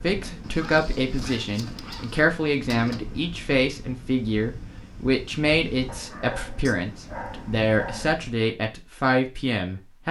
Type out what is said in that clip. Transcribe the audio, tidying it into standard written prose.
Fix took up a position and carefully examined each face and figure which made its appearance there Saturday at 5 p.m.